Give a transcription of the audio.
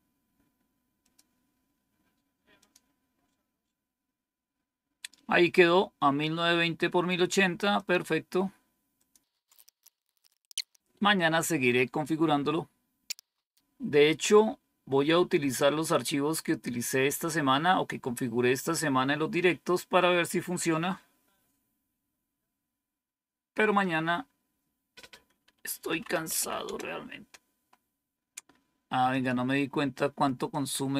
Ahí quedó a 1920 por 1080, perfecto. Mañana seguiré configurándolo. De hecho, voy a utilizar los archivos que utilicé esta semana o que configuré esta semana en los directos para ver si funciona. Pero mañana estoy cansado realmente. Ah, venga, no me di cuenta cuánto consume